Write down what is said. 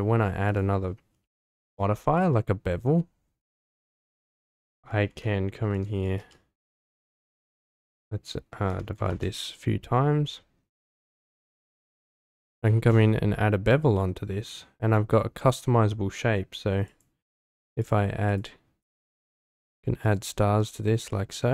when I add another modifier like a bevel, I can come in here. Let's divide this a few times. I can come in and add a bevel onto this, and I've got a customizable shape. So if I can add stars to this like so.